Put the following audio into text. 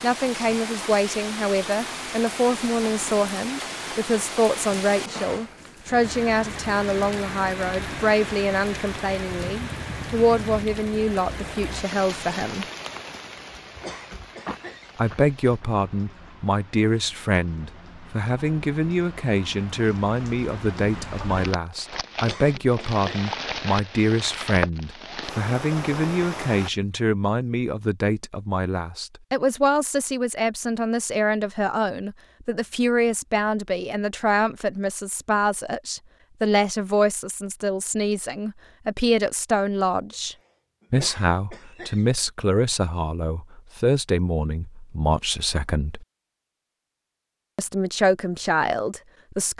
Nothing came of his waiting, however, and the fourth morning saw him, with his thoughts on Rachel, trudging out of town along the high road, bravely and uncomplainingly, toward whatever new lot the future held for him. I beg your pardon, my dearest friend, for having given you occasion to remind me of the date of my last. I beg your pardon, my dearest friend, for having given you occasion to remind me of the date of my last. It was while Sissy was absent on this errand of her own that the furious Bounderby and the triumphant Mrs. Sparsit, the latter voiceless and still sneezing, appeared at Stone Lodge. Miss Howe to Miss Clarissa Harlowe, Thursday morning, March the 2nd. Mr. Machoakum child, the